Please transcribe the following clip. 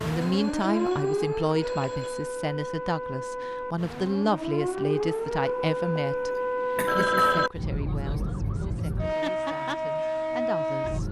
In the meantime, I was employed by Mrs. Senator Douglas, one of the loveliest ladies that I ever met. Mrs. Secretary Wells, Mrs. Secretary Stanton, and others.